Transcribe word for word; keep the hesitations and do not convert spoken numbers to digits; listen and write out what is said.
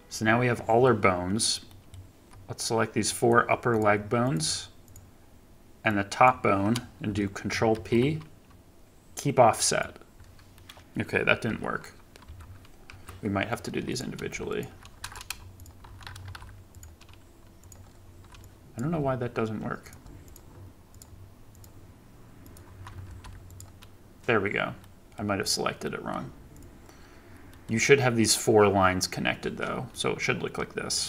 So now we have all our bones. Let's select these four upper leg bones and the top bone and do Control P, keep offset. Okay, that didn't work. We might have to do these individually. I don't know why that doesn't work. There we go. I might have selected it wrong. You should have these four lines connected though, so it should look like this.